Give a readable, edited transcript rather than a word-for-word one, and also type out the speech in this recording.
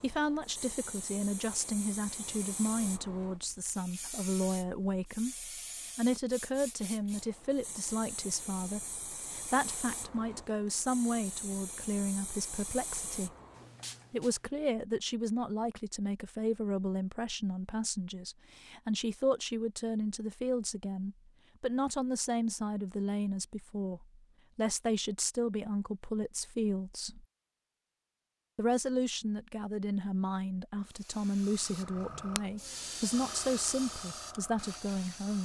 He found much difficulty in adjusting his attitude of mind towards the son of a lawyer at Wakem, and it had occurred to him that if Philip disliked his father, that fact might go some way toward clearing up his perplexity. It was clear that she was not likely to make a favourable impression on passengers, and she thought she would turn into the fields again, but not on the same side of the lane as before, lest they should still be Uncle Pullet's fields. The resolution that gathered in her mind after Tom and Lucy had walked away was not so simple as that of going home.